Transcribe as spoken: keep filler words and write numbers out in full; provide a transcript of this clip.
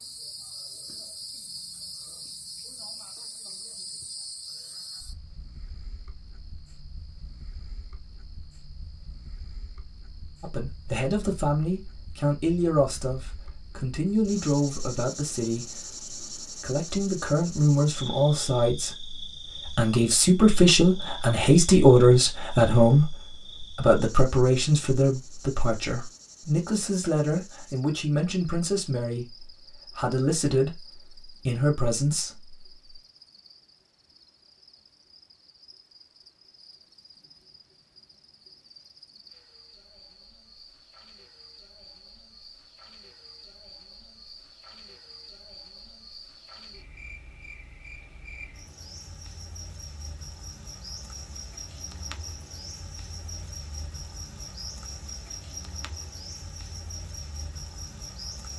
But the head of the family, Count Ilya Rostov, continually drove about the city, collecting the current rumours from all sides, and gave superficial and hasty orders at home about the preparations for their departure. Nicholas's letter, in which he mentioned Princess Mary, had elicited, in her presence,